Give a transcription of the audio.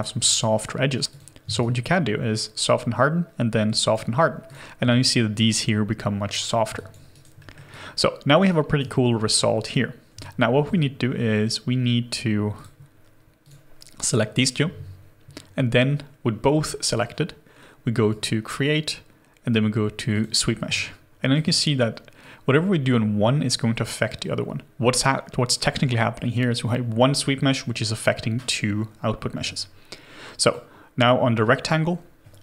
some softer edges. So what you can do is soften, harden, and then soften, harden. And now you see that these here become much softer. So now we have a pretty cool result here. Now what we need to do is we need to select these two. And then with both selected, we go to create, and then we go to sweep mesh. And then you can see that whatever we do in one is going to affect the other one. What's technically happening here is we have one sweep mesh, which is affecting two output meshes. So now on the rectangle,